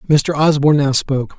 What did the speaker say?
Mr. Osborne now spoke.